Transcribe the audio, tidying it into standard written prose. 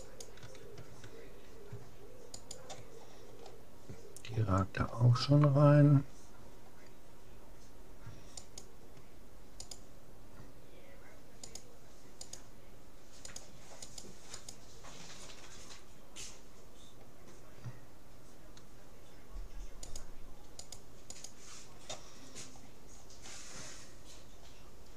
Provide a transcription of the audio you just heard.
Die ragt da auch schon rein.